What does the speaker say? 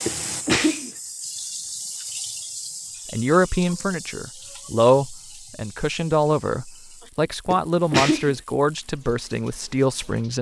And European furniture, low and cushioned all over, like squat little monsters gorged to bursting with steel springs